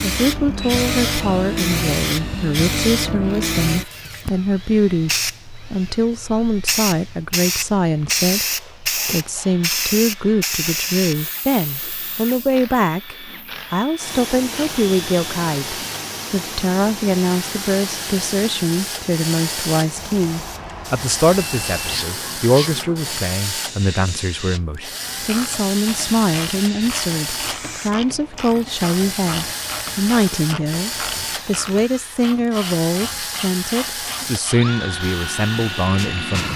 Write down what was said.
The people told her power and glory, her riches, her wisdom, and her beauty, until Solomon sighed a great sigh and said, "It seems too good to be true." "Then, on the way back, I'll stop and help you with your kite." With terror, he announced the bird's desertion to the most wise king. At the start of this episode, the orchestra was playing and the dancers were in motion. King Solomon smiled and answered, "Crowns of gold shall you have." The nightingale, the sweetest singer of all, chanted, "As soon as we were assembled down in front of